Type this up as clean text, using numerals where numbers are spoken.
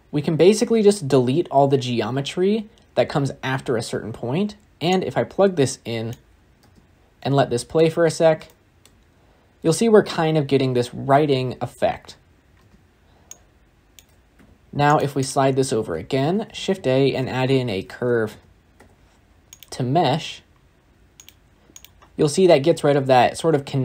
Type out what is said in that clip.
we can basically just delete all the geometry that comes after a certain point. And if I plug this in and let this play for a sec, you'll see we're kind of getting this writing effect. Now, if we slide this over again, Shift A, and add in a curve to mesh, you'll see that gets rid of that sort of